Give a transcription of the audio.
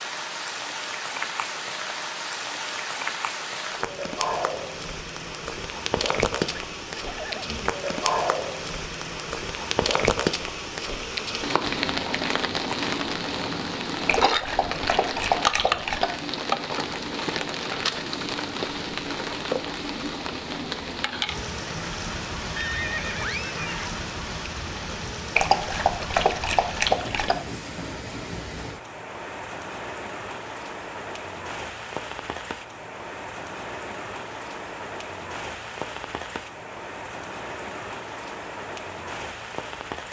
(no speech)